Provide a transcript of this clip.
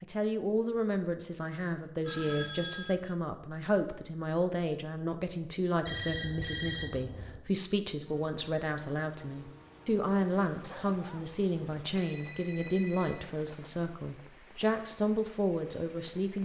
I tell you all the remembrances I have of those years just as they come up, and I hope that in my old age I am not getting too like a certain Mrs. Nickleby, whose speeches were once read out aloud to me. 2 iron lamps hung from the ceiling by chains, giving a dim light for a little circle. Jacques stumbled forwards over a sleeping